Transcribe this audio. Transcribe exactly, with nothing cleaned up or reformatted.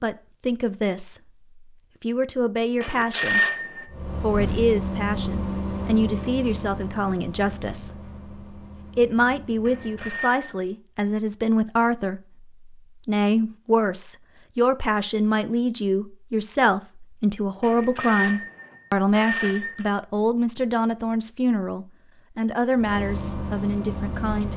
But think of this. If you were to obey your passion, for it is passion, and you deceive yourself in calling it justice, it might be with you precisely as it has been with Arthur. Nay, worse, your passion might lead you yourself into a horrible crime. Bartle Massey about old Mister Donnithorne's funeral and other matters of an indifferent kind.